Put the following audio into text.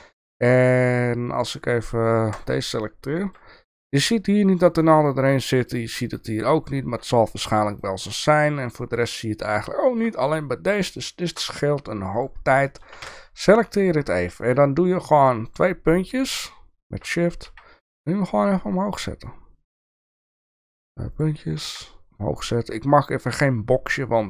En als ik even deze selecteer. Je ziet hier niet dat er naalden erin zitten. Je ziet het hier ook niet. Maar het zal waarschijnlijk wel zo zijn. En voor de rest zie je het eigenlijk ook niet. Alleen bij deze. Dus dit scheelt een hoop tijd. Selecteer het even. En dan doe je gewoon 2 puntjes. Met shift. Nu we gewoon even omhoog zetten. 2 puntjes. Omhoog zetten. Ik mag even geen boxje. Want